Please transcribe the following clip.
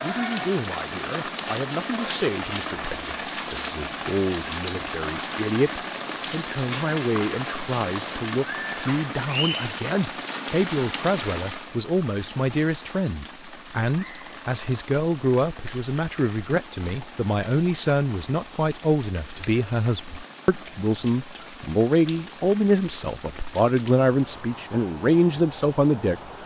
"It isn't war, my dear. I have nothing to say to Mr. Bennet," says this old military idiot, and turns my way and tries to look me down again. Gabriel Crasweller was almost my dearest friend, and as his girl grew up it was a matter of regret to me that my only son was not quite old enough to be her husband. Wilson, Mulrady, Alderman himself applauded Glenarvan's speech and ranged themselves on the deck